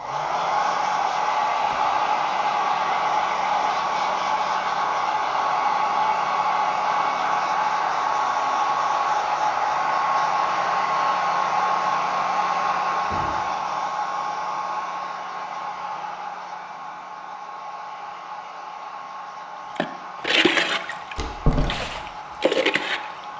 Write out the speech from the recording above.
(no speech)